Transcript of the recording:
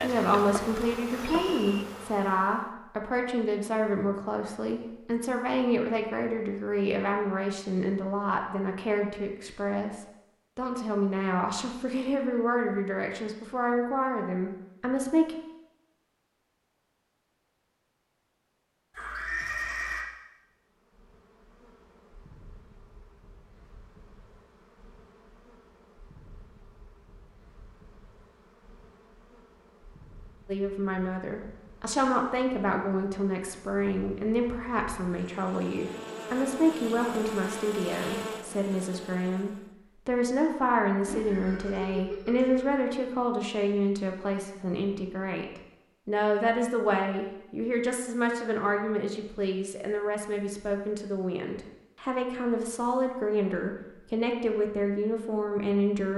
You have almost completed your painting, said I, approaching the observant more closely, and surveying it with a greater degree of admiration and delight than I cared to express. Don't tell me now, I shall forget every word of your directions before I require them. I must make... leave of my mother. I shall not think about going till next spring, and then perhaps I may trouble you. I must make you welcome to my studio, said Mrs. Graham. There is no fire in the sitting room today, and it is rather too cold to show you into a place with an empty grate. No, that is the way. You hear just as much of an argument as you please, and the rest may be spoken to the wind. Have a kind of solid grandeur, connected with their uniform and enduring